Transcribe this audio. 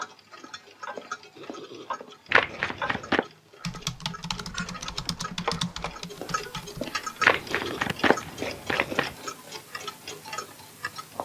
(no speech)